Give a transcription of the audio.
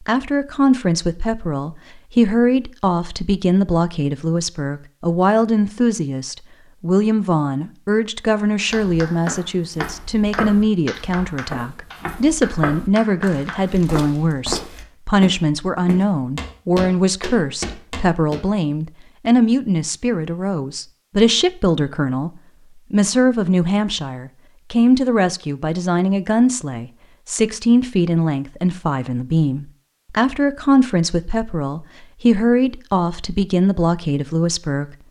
After a conference with Pepperrell, he hurried off to begin the blockade of Louisbourg. A wild enthusiast, William Vaughan, urged Governor Shirley of Massachusetts to make an immediate counterattack. Discipline, never good, had been growing worse. Punishments were unknown. Warren was cursed, Pepperrell blamed, and a mutinous spirit arose. But a shipbuilder colonel, Meserve of New Hampshire, came to the rescue by designing a gun sleigh, 16 feet in length and 5 in the beam. After a conference with Pepperrell, he hurried off to begin the blockade of Louisbourg.